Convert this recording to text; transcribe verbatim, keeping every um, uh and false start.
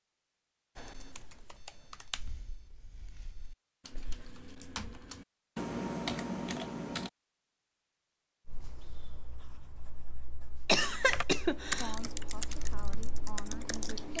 Hospitality, honor, and good